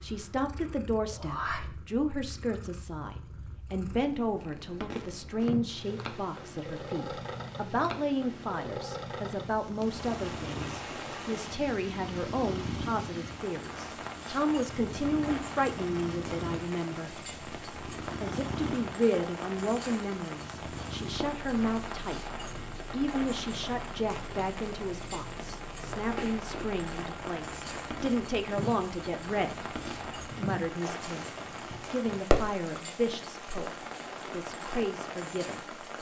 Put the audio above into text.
She stopped at the doorstep, drew her skirts aside, and bent over to look at the strange-shaped box at her feet. About laying fires, as about most other things, Miss Terry had her own positive theories. Tom was continually frightening me with it, I remember. As if to be rid of unwelcome memories, she shut her mouth tight, even as she shut Jack back into his box, snapping the spring into place. "It didn't take her long to get red," muttered Miss Terry, giving the fire a vicious poke. "This craze for giving.